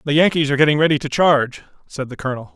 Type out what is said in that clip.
"The Yankees are getting ready to charge," said the colonel.